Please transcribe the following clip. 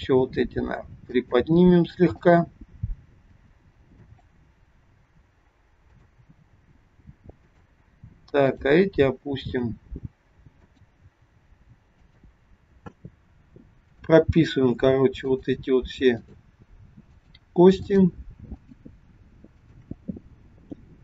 Все вот эти приподнимем слегка. Так, а эти опустим. Прописываем, короче, вот эти вот все кости.